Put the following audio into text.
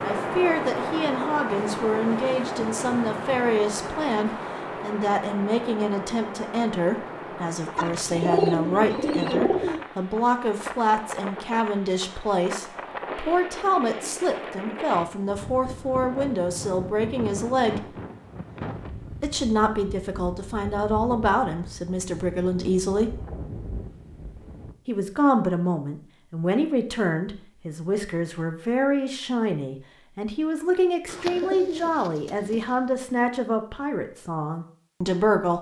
I feared that he and Hoggins were engaged in some nefarious plan, and that in making an attempt to enter, as of course they had no right to enter, a block of flats in Cavendish Place, poor Talbot slipped and fell from the 4th floor windowsill, breaking his leg. "It should not be difficult to find out all about him," said Mr. Briggerland easily. He was gone but a moment, and when he returned, his whiskers were very shiny, and he was looking extremely jolly as he hummed a snatch of a pirate song to Burgle.